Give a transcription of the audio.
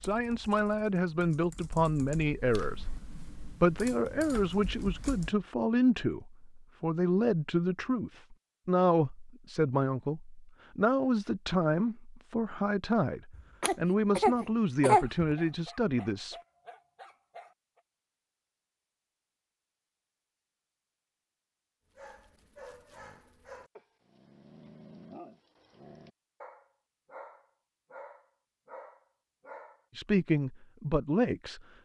Science, my lad, has been built upon many errors. But they are errors which it was good to fall into, for they led to the truth. Now, said my uncle, now is the time for high tide, and we must not lose the opportunity to study this. Speaking, but lakes,